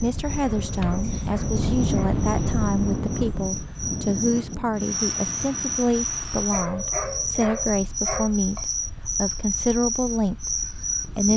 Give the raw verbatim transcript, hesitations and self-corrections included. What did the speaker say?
Mister Heatherstone, as was usual at that time with the people to whose party he ostensibly belonged, said a grace before meat, of considerable length, and then